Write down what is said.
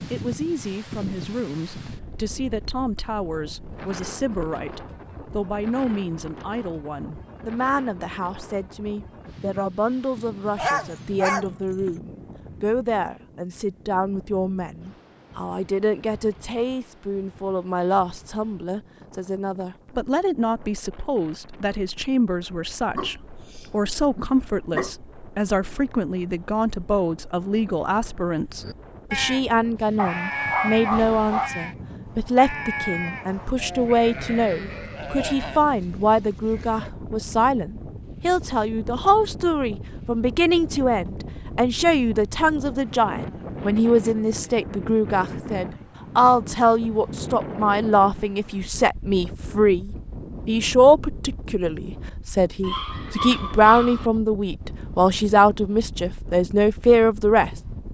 It was easy, from his rooms, to see that Tom Towers was a Sybarite, though by no means an idle one. The man of the house said to me, "There are bundles of rushes at the end of the room. Go there and sit down with your men." "How I didn't get a teaspoonful of my last tumbler," says another. But let it not be supposed that his chambers were such, or so comfortless, as are frequently the gaunt abodes of legal aspirants. The Shee an Gannon made no answer, but left the king and pushed away to know, could he find why the Gruagach was silent. "He'll tell you the whole story from beginning to end, and show you the tongues of the giant." When he was in this state the Gruagach said, "I'll tell you what stopped my laughing if you set me free." "Be sure particularly," said he, "to keep Brownie from the wheat. While she's out of mischief there's no fear of the rest."